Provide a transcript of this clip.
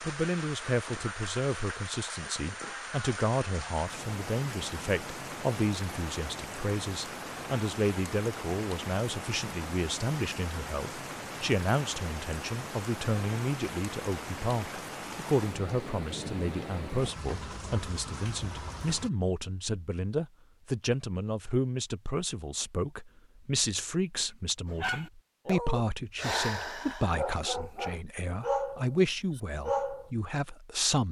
but Belinda was careful to preserve her consistency and to guard her heart from the dangerous effect of these enthusiastic praises, and as Lady Delacour was now sufficiently re-established in her health, she announced her intention of returning immediately to Oakley Park, according to her promise to Lady Anne Percival and to Mr. Vincent. "Mr. Morton," said Belinda, "the gentleman of whom Mr. Percival spoke, Mrs. Freaks, Mr. Morton." "We parted," she said. "Goodbye, cousin Jane Eyre. I wish you well. You have some